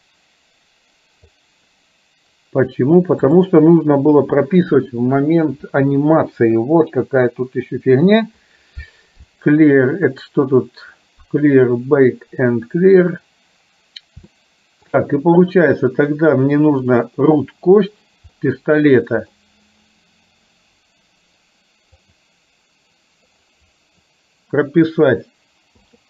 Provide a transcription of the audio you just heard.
Почему? Потому что нужно было прописывать в момент анимации. Вот какая тут еще фигня. Clear, это что тут? Clear, bake and clear. Так, и получается, тогда мне нужно root кость пистолета. Прописать